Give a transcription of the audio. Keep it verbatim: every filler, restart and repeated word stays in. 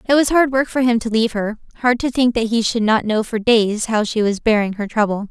It was hard work for him to leave her, hard to think that he should not know for days how she was bearing her trouble.